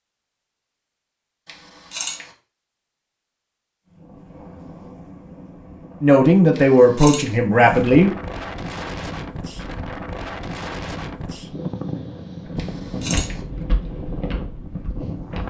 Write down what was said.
Noting that they were approaching him rapidly,